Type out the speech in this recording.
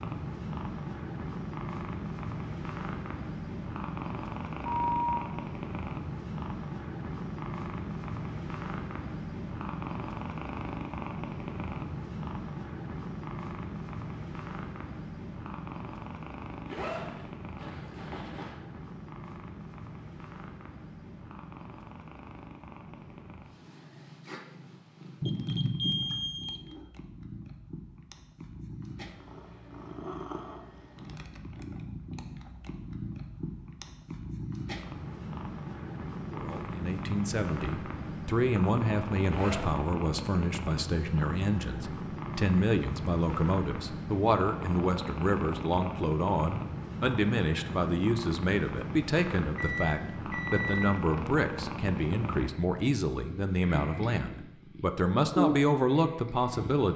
In 1870, 3.5 million horsepower was furnished by stationary engines, 10 millions by locomotives. The water in the western rivers long flowed on, undiminished by the uses made of it. Be taken of the fact that the number of bricks can be increased more easily than the amount of land. But there must not be overlooked the possibility